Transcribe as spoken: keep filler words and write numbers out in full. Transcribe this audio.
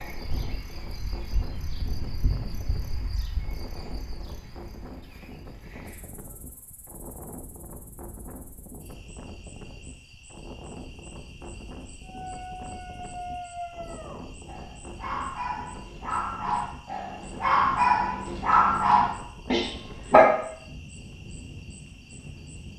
(no speech)